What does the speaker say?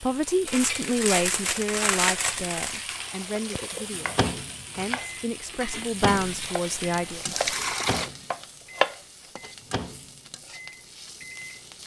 Poverty instantly lays material life bare and renders it hideous, hence inexpressible bounds towards the ideal.